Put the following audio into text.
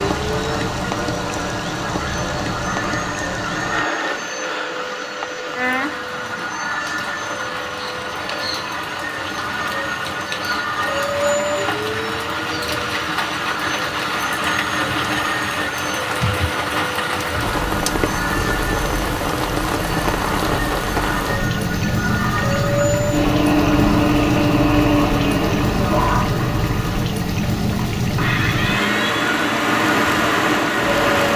(no speech)